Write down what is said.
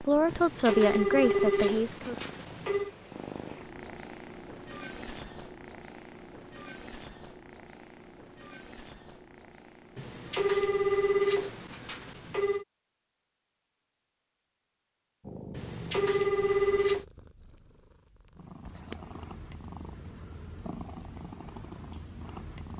Flora told Sylvia and Grace that the Hayes Code